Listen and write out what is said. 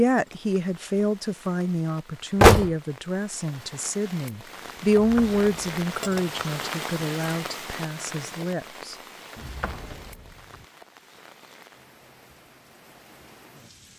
Yet he had failed to find the opportunity of addressing to Sidney the only words of encouragement he could allow to pass his lips.